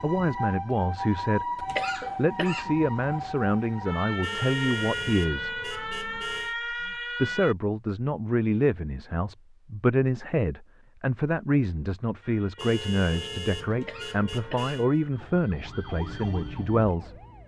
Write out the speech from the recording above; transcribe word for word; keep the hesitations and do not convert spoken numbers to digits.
A wise man it was who said, "Let me see a man's surroundings and I will tell you what he is." The cerebral does not really live in his house, but in his head, and for that reason does not feel as great an urge to decorate, amplify, or even furnish the place in which he dwells.